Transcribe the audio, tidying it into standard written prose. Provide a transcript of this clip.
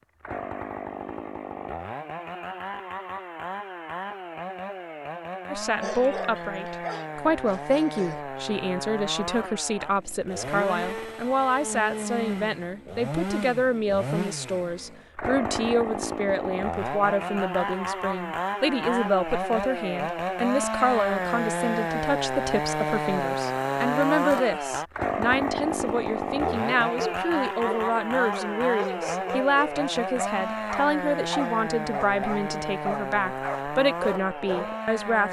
Sat bolt upright. "Quite well, thank you," she answered as she took her seat opposite Miss Carlyle. And while I sat studying Ventnor, they put together a meal from the stores, brewed tea over the spirit lamp with water from the bubbling spring. Lady Isabel put forth her hand, and Miss Carlyle condescended to touch the tips of her fingers. "And remember this, 9/10 of what you're thinking now is purely overwrought nerves and weariness." He laughed and shook his head, telling her that she wanted to bribe him into taking her back, but it could not be. His wrath